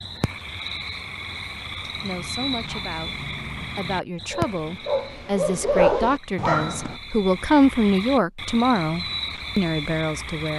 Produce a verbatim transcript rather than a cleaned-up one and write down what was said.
know so much about, about your trouble as this great doctor does, who will come from New York tomorrow. Ordinary barrels to wear.